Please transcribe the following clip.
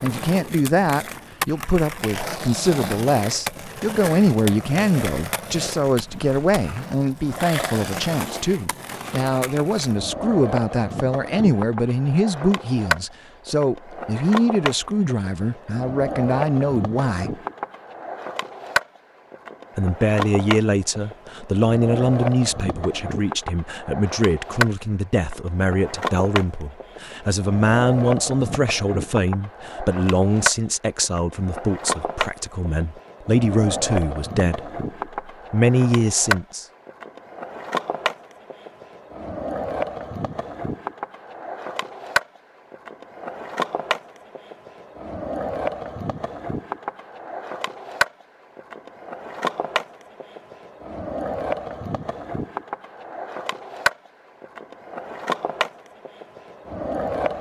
And if you can't do that, you'll put up with considerably less. You'll go anywhere you can go, just so as to get away, and be thankful of a chance, too. Now, there wasn't a screw about that feller anywhere but in his boot heels, so if he needed a screwdriver, I reckoned I knowed why. And then barely a year later, the line in a London newspaper which had reached him at Madrid chronicling the death of Marriott Dalrymple, as of a man once on the threshold of fame, but long since exiled from the thoughts of practical men. Lady Rose, too, was dead, many years since.